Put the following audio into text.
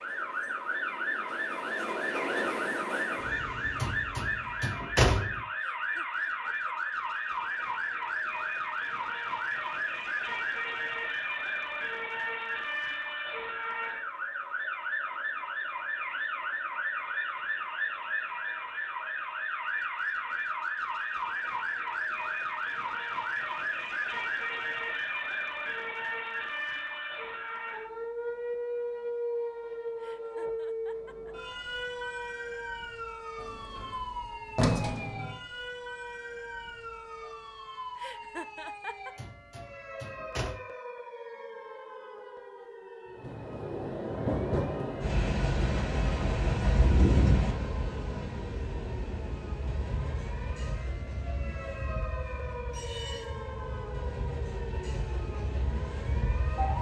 (no speech)